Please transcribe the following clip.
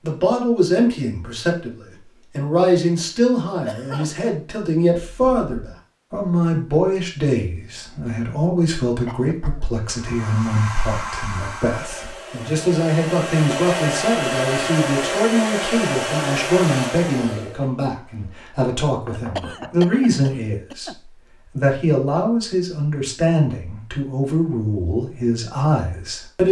The bottle was emptying perceptibly, and rising still higher, and his head tilting yet farther back. From my boyish days, I had always felt a great perplexity on my part in Macbeth. And just as I had got things roughly settled, I received the extraordinary cable from Ashburnham begging me to come back and have a talk with him. The reason is that he allows his understanding to overrule his eyes.